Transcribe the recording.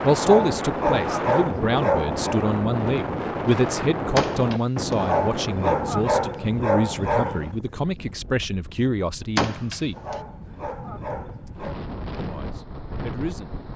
Whilst all this took place, the little brown bird stood on one leg, with its head cocked on one side, watching the exhausted kangaroo's recovery with a comic expression of curiosity and conceit. The compromise had risen.